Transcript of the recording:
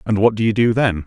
And what do you do then?